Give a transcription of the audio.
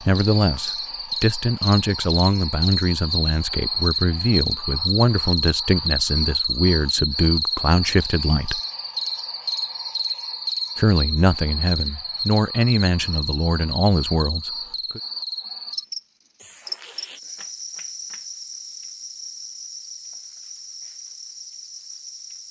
Nevertheless, distant objects along the boundaries of the landscape were revealed with wonderful distinctness in this weird, subdued, cloud-shifted light. Surely nothing in heaven, nor any mansion of the Lord in all his worlds, could...